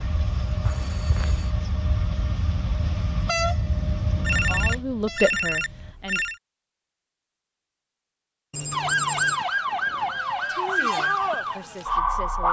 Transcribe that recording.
All who looked at her and persisted Cicely.